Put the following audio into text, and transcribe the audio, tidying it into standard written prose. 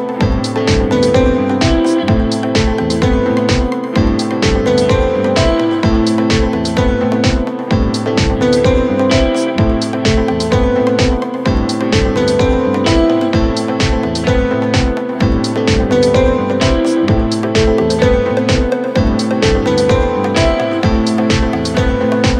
(no speech)